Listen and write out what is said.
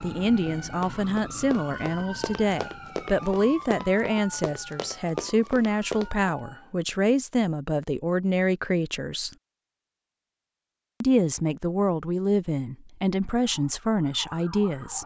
The Indians often hunt similar animals today, but believe that their ancestors had supernatural power which raised them above the ordinary creatures. Ideas make the world we live in, and impressions furnish ideas.